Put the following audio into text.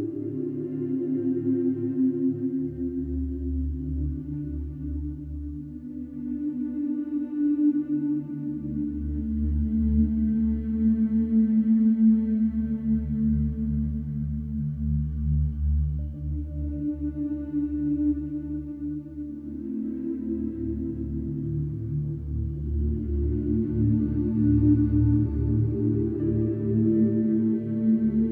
(no speech)